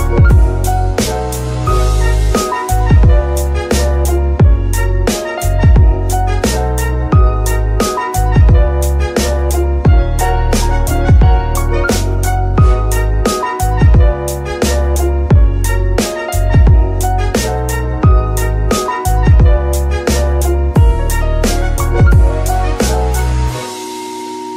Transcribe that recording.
(no speech)